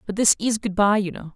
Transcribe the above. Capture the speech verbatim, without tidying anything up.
But this is goodbye, you know.